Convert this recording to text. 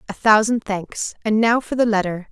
1,000 thanks. And now for the letter.